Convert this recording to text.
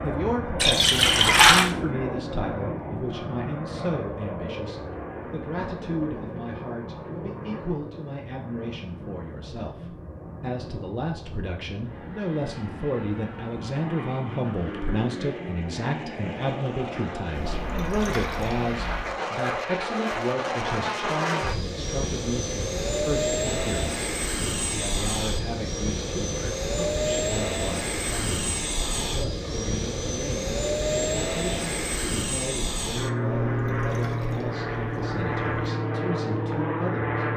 If your profession is a theme for me this title, in which I am so ambitious, the gratitude of my heart will be equal to my admiration for yourself. As to the last production, no less an authority than Alexander von Humboldt pronounced it in exact and admirable treatise, and wrote of it as that excellent work which has charmed and instructed me since its first appearance. We have the honor of having these two works published as one. Senators, choosing two others.